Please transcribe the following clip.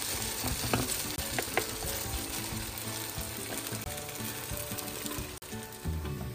(no speech)